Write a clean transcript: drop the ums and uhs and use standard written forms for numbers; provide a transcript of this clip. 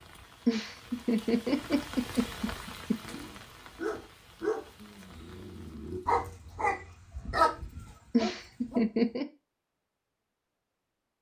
(no speech)